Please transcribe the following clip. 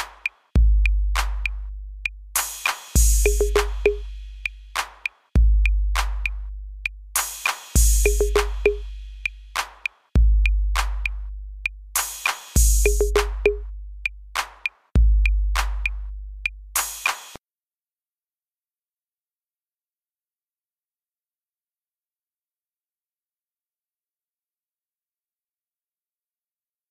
(no speech)